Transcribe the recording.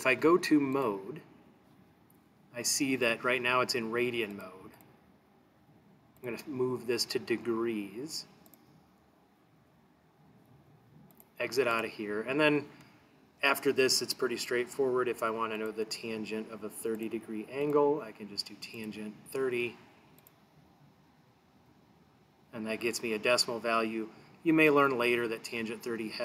If I go to mode, I see that right now it's in radian mode. I'm going to move this to degrees. Exit out of here. And then after this, it's pretty straightforward. If I want to know the tangent of a 30-degree angle, I can just do tangent 30. And that gets me a decimal value. You may learn later that tangent 30 has